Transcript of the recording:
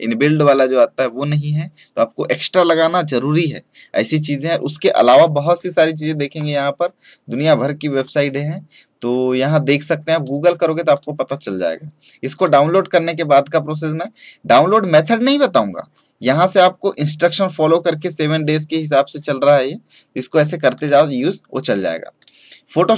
Inbuilt वाला जो आता है वो नहीं है, तो आपको एक्स्ट्रा लगाना जरूरी है। ऐसी चीजें हैं। उसके अलावा बहुत सी सारी चीजें देखेंगे यहाँ पर, दुनिया भर की वेबसाइटें हैं, तो यहाँ देख सकते हैं आप, गूगल करोगे तो आपको पता चल जाएगा। इसको डाउनलोड करने के बाद का प्रोसेस में डाउनलोड मेथड नहीं बताऊंगा, यहाँ से आपको इंस्ट्रक्शन फॉलो करके 7 डेज के हिसाब से चल रहा है ये, इसको ऐसे करते जाओ यूज, वो चल जाएगा। फोटो